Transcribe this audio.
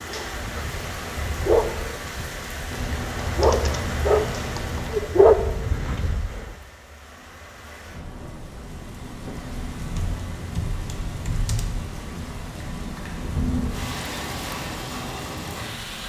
(no speech)